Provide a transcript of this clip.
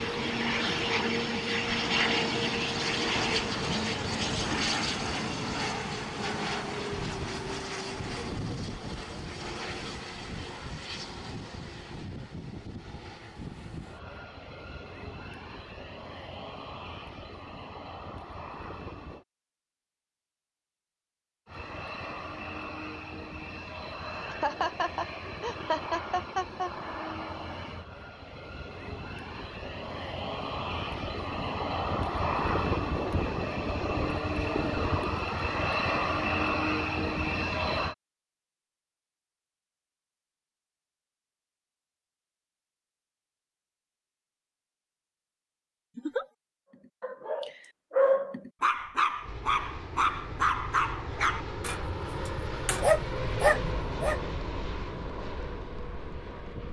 (no speech)